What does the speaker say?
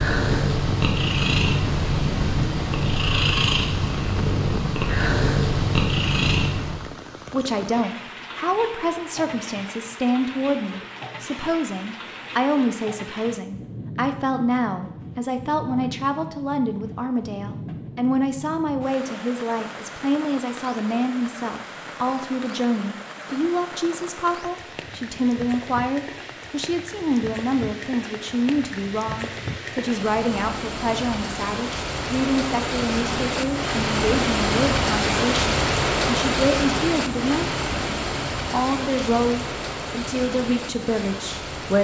Which I don't. How would present circumstances stand toward me? Supposing, I only say supposing, I felt now, as I felt when I traveled to London with Armadale, and when I saw my way to his life as plainly as I saw the man himself, all through the journey. Do you love Jesus, Papa? She timidly inquired, for she had seen him do a number of things which she knew to be wrong, such as riding out for pleasure on the Sabbath, reading secular newspapers, and engaging in word conversation, and she greatly feared he did not. All the road until they reached a village,